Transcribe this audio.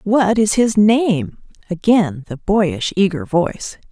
What is his name? Again, the boyish, eager voice.